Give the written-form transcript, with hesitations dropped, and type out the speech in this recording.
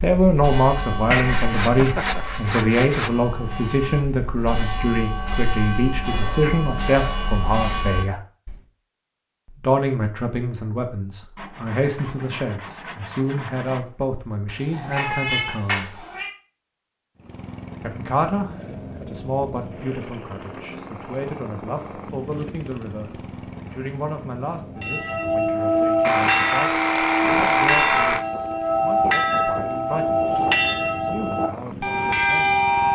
There were no marks of violence on the body, and with the aid of a local physician, the coroner's jury quickly reached a decision of death from heart failure. Donning my trappings and weapons, I hastened to the sheds, and soon had out both my machine and Cantor's cars. Captain Carter had a small but beautiful cottage, situated on a bluff overlooking the river. During one of my last visits, in the winter of 1895,